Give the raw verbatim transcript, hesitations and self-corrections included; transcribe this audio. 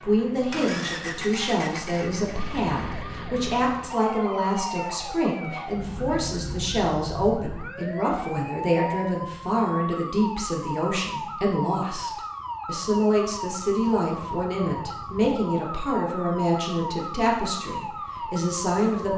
Between the hinge of the two shells there is a pad, which acts like an elastic spring and forces the shells open. In rough weather, they are driven far into the deeps of the ocean and lost. Assimilates the city life when in it, making it a part of her imaginative tapestry, is a sign of the